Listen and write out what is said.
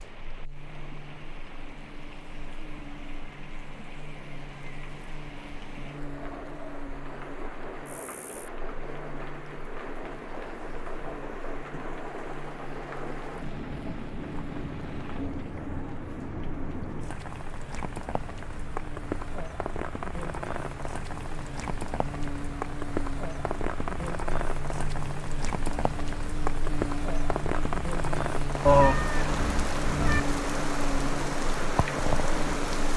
Oh.